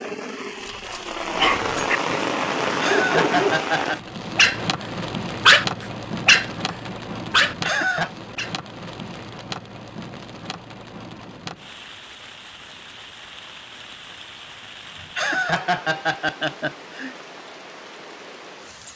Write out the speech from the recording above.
(no speech)